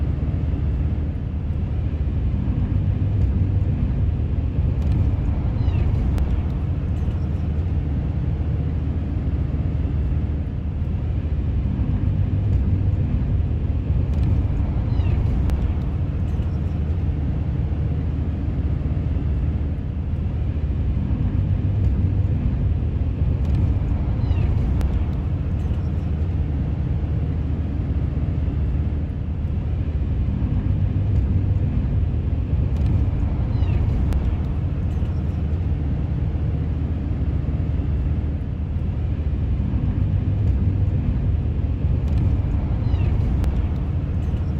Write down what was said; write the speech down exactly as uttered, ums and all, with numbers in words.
(no speech)